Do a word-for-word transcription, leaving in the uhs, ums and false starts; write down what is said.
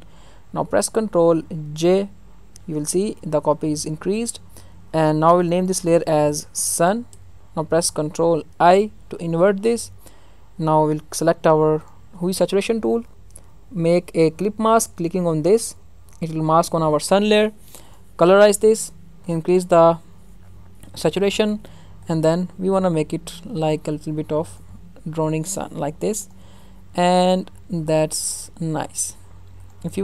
Now press Control J, you will see the copy is increased, and now we'll name this layer as sun. Now press Control I to invert this. Now we'll select our hue saturation tool, make a clip mask, clicking on this it will mask on our sun layer, colorize this, increase the saturation, and then we want to make it like a little bit of drowning sun like this, and that's nice.